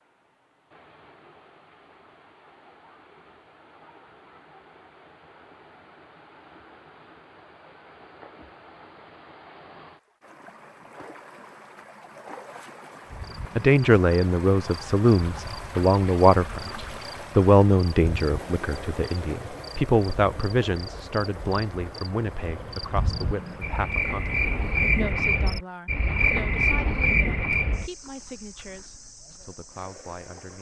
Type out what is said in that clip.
A danger lay in the rows of saloons along the waterfront, the well-known danger of liquor to the Indian. People without provisions started blindly from Winnipeg across the width of half a continent. No, said Danglars. No, decidedly no. Keep my signatures. Till the clouds lie underneath.